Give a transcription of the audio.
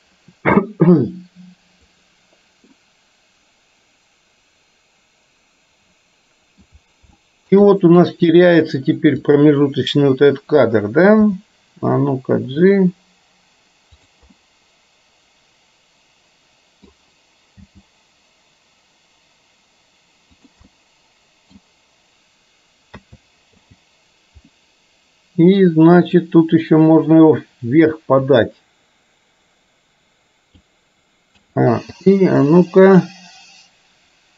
И вот у нас теряется теперь промежуточный вот этот кадр, да? А ну-ка, G. И значит, тут еще можно его вверх подать. А ну-ка.